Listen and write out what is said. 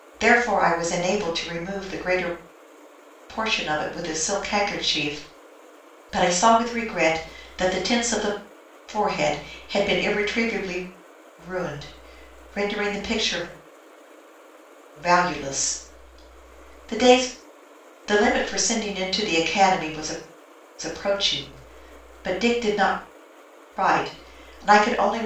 Therefore I was enabled to remove the greater portion of it with a silk handkerchief, but I saw with regret that the tints of the forehead had been irretrievably ruined, rendering the picture valueless. The limit for sending into the academy was approaching, but Dick did not write, and I could only